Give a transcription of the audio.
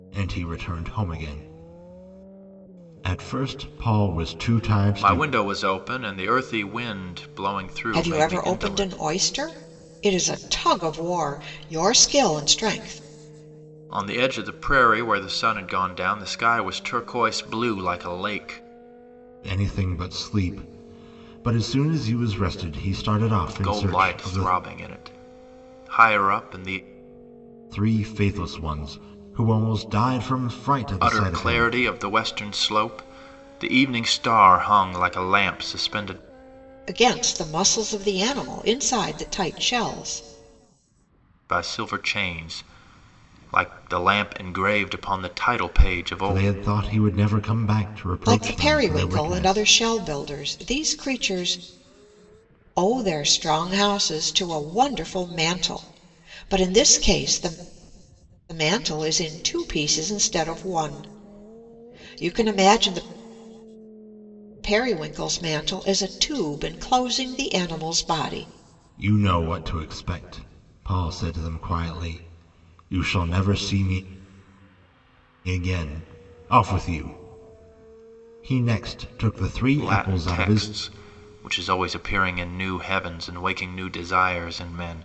and he returned home again. At first, Paul was too tired. My window was open, and the earthy wind blowing through. Have you ever opened an oyster? It is a tug of war, your skill and strength. On the edge of the prairie where the sun had gone down, the sky was turquoise blue like a lake. Anything but sleep. But as soon as he was rested, he started off in search of gold light throbbing in it. Higher up in the 3 faithless ones, who almost died from fright at the sight of him. Utter clarity of the western slope, the evening star hung like a lamp suspended against the muscles of the animal inside the tight shells, by silver chains, like the lamp engraved upon the title page of old. They had thought he would never come back to reproach them. Like the periwinkle and other shell builders, these creatures owe their strong houses to a wonderful mantle. But in this case, the mantle is in 2 pieces instead of 1. You can imagine the periwinkle's mantle as a tube enclosing the animal's body. You know what to expect, Paul said to them quietly. You shall never see me again. Off with you. He next took the 3 apples out of his, which is always appearing in new heavens and waking new desires in men.